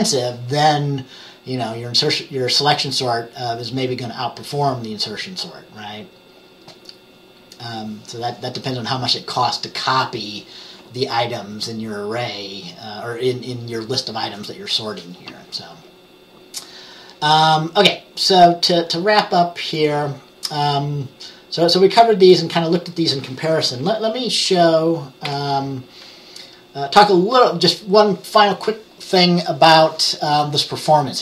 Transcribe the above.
then your selection sort is maybe going to outperform the insertion sort, right? So that depends on how much it costs to copy the items in your array or in your list of items that you're sorting here. So okay, so to wrap up here, so we covered these and kind of looked at these in comparison. Let me show talk a little, just one final quick thing about this performance.